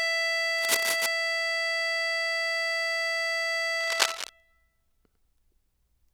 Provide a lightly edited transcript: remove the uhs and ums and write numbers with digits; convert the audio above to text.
(no speech)